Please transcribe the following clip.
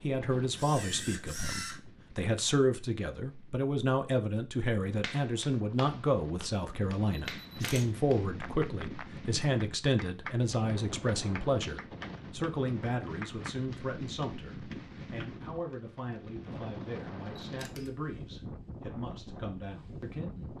He had heard his father speak of him. They had served together, but it was now evident to Harry that Anderson would not go with South Carolina. He came forward quickly, his hand extended and his eyes expressing pleasure. Circling batteries would soon threaten Sumter, and however defiantly the flag there might snap in the breeze, it must come down. Mr. Kenton,